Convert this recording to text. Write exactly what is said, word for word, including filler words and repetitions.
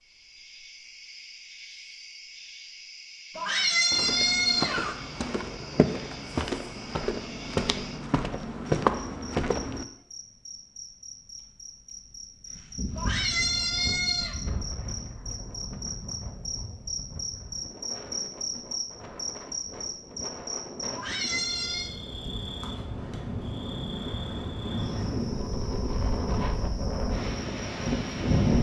(no speech)